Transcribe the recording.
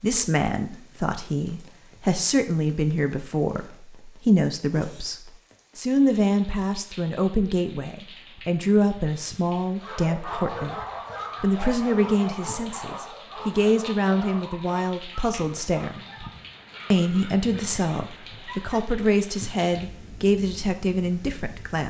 "This man," thought he, "has certainly been here before. He knows the ropes." Soon the van passed through an open gateway, and drew up in a small, damp courtyard. When the prisoner regained his senses, he gazed around him with a wild, puzzled stare. He entered the cell. The culprit raised his head, gave the detective an indifferent glance.